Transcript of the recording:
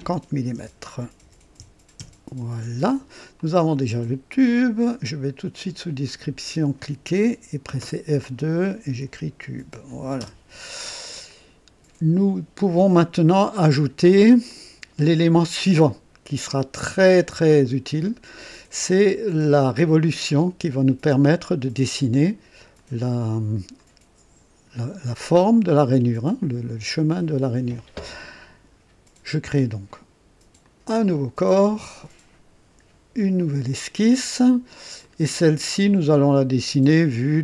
50 mm. Voilà, nous avons déjà le tube. Je vais tout de suite sous description cliquer et presser F2 et j'écris tube. Voilà. Nous pouvons maintenant ajouter l'élément suivant qui sera très très utile. C'est la révolution qui va nous permettre de dessiner la forme de la rainure, hein, le chemin de la rainure. Je crée donc un nouveau corps, une nouvelle esquisse, et celle-ci nous allons la dessiner vue